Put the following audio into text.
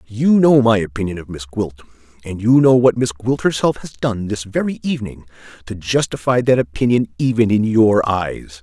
You know my opinion of Miss Gwilt, and you know what Miss Gwilt herself has done this very evening to justify that opinion even in your eyes.